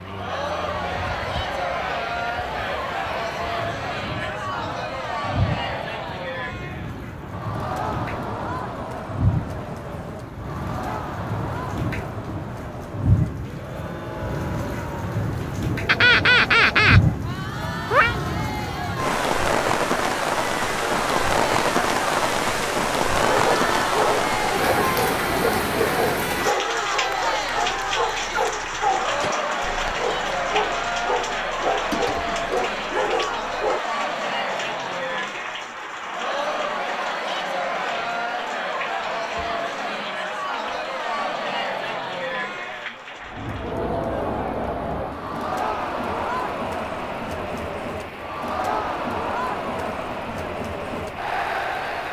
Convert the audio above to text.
(no speech)